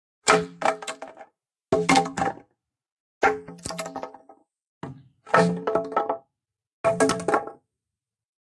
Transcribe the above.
(no speech)